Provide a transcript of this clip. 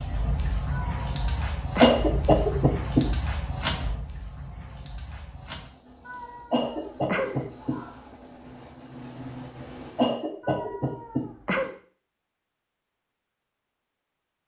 (no speech)